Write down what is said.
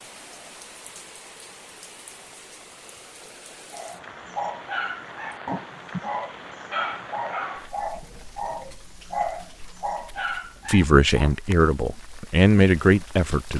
Feverish and irritable, and made a great effort to